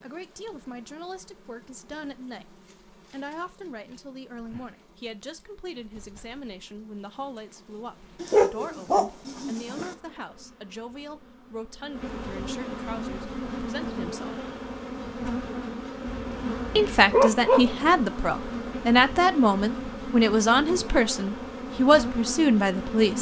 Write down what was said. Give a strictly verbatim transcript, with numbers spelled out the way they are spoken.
A great deal of my journalistic work is done at night, and I often write until the early morning. He had just completed his examination when the hall lights flew up, the door opened, and the owner of the house, a jovial, rotund figure in shirt and trousers, presented himself. In fact is that he had the pearl, and at that moment, when it was on his person, he was pursued by the police.